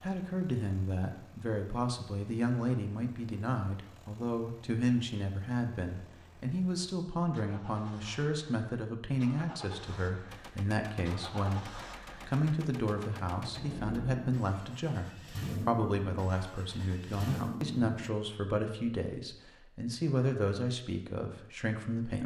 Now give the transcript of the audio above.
had occurred to him that, very possibly, the young lady might be denied, although to him she never had been, and he was still pondering upon the surest method of obtaining access to her in that case when, coming to the door of the house, he found it had been left ajar, probably by the last person who had gone out. These nuptials for but a few days, and see whether those I speak of shrink from the pain.